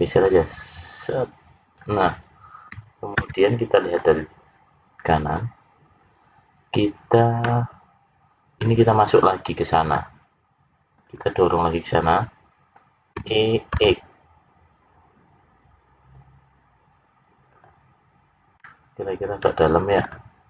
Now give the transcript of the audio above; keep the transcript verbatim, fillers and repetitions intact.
geser aja. Set. Nah, kemudian kita lihat dari kanan, kita ini kita masuk lagi ke sana, kita dorong lagi ke sana, E X, kira-kira agak dalam ya,